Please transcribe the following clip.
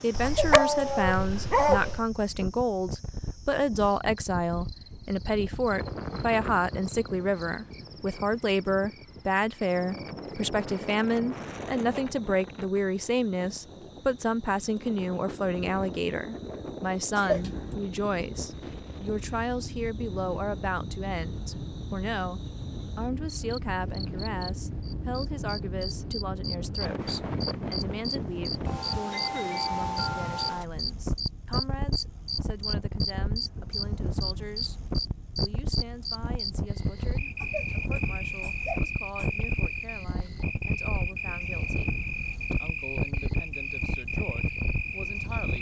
The adventurers had found, not conquest and gold, but a dull exile, in a petty fort by a hot and sickly river, with hard labor, bad fare, prospective famine, and nothing to break the weary sameness but some passing canoe or floating alligator. My son, rejoice. Your trials here below are about to end. Porneau, armed with steel cap and cuirass, held his arquebus to Laudonniere's throat, and demanded leave to go on a cruise among the Spanish islands. "Comrades," said one of the condemned, appealing to the soldiers, "will you stand by and see us butchered?" A court-martial was called near Fort Caroline, and all were found guilty. Uncle and dependent of Sir George was entirely